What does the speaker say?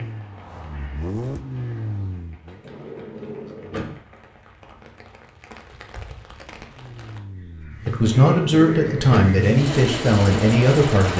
It was not observed at the time that any fish fell in any other part of